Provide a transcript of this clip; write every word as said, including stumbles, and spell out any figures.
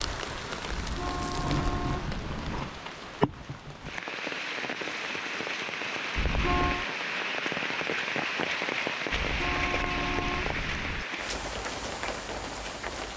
(no speech)